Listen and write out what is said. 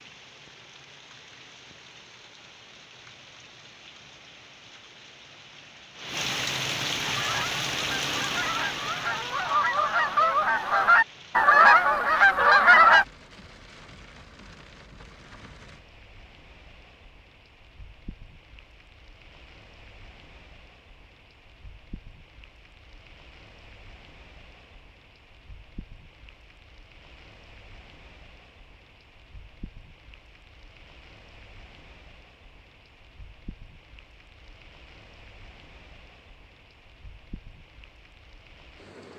(no speech)